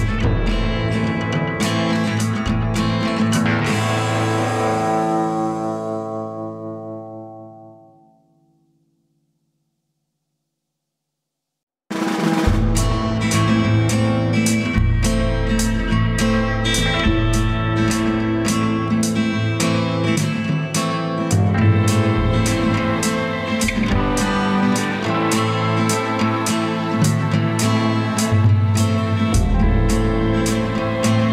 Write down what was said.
(no speech)